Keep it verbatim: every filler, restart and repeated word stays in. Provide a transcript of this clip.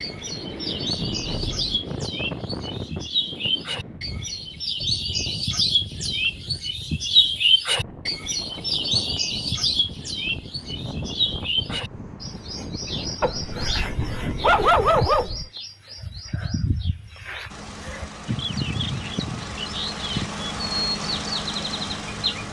(no speech)